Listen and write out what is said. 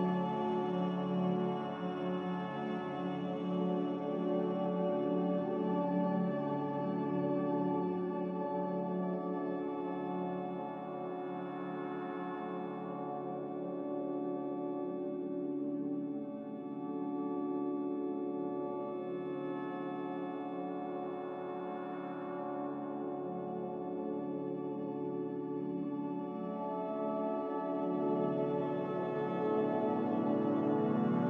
(no speech)